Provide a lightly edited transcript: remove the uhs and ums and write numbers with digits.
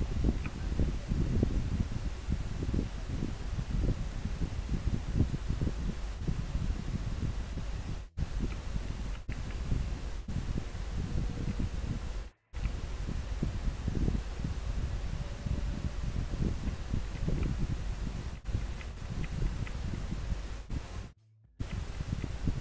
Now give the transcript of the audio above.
(no speech)